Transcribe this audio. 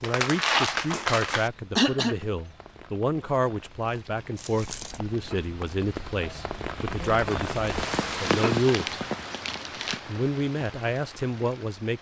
When I reached the streetcar track at the foot of the hill, the one car which plies back and forth through the city was in its place, with the driver beside it, but no mules. And when we met I asked him what was making